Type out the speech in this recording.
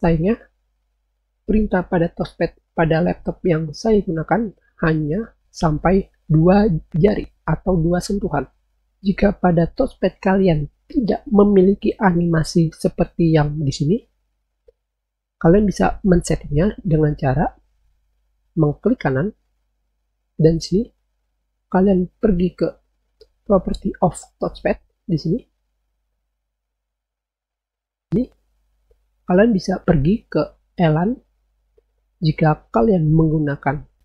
Sayangnya, perintah pada touchpad pada laptop yang saya gunakan hanya sampai 2 jari atau 2 sentuhan. Jika pada touchpad kalian tidak memiliki animasi seperti yang di sini, kalian bisa men-settingnya dengan cara mengklik kanan, dan di sini kalian pergi ke property of touchpad di sini. Ini kalian bisa pergi ke elan jika kalian menggunakan